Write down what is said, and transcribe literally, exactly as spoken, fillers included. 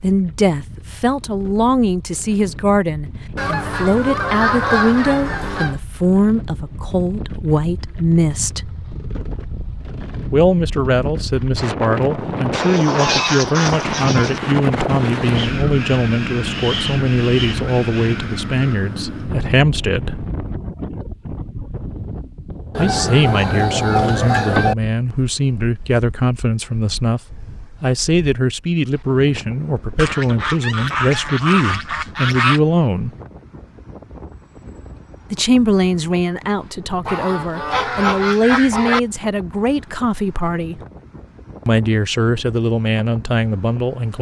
Then Death felt a longing to see his garden and floated out at the window in the form of a cold white mist. "Well, Mister Rattle," said Missus Bartle, "I'm sure you ought to feel very much honored at you and Tommy being the only gentlemen to escort so many ladies all the way to the Spaniards at Hampstead." "I say, my dear sir," resumed the little man, who seemed to gather confidence from the snuff, "I say that her speedy liberation or perpetual imprisonment rests with you, and with you alone." The chamberlains ran out to talk it over, and the ladies' maids had a great coffee party. "My dear sir," said the little man, untying the bundle and